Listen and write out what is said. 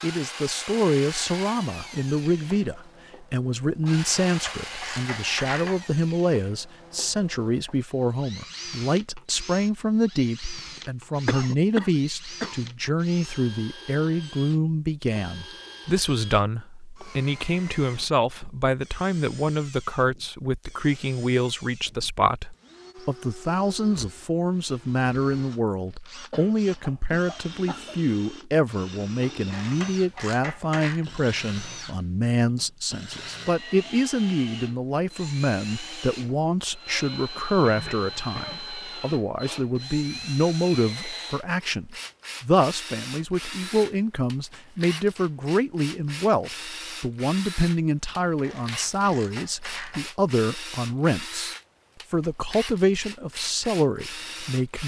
It is the story of Sarama in the Rig Veda and was written in Sanskrit under the shadow of the Himalayas centuries before Homer. Light sprang from the deep, and from her native east to journey through the airy gloom began. This was done, and he came to himself by the time that one of the carts with the creaking wheels reached the spot. Of the thousands of forms of matter in the world, only a comparatively few ever will make an immediate gratifying impression on man's senses. But it is a need in the life of men that wants should recur after a time. Otherwise, there would be no motive for action. Thus, families with equal incomes may differ greatly in wealth, the one depending entirely on salaries, the other on rents. For the cultivation of celery may